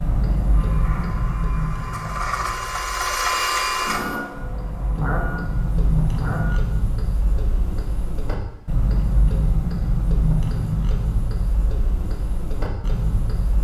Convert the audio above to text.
(no speech)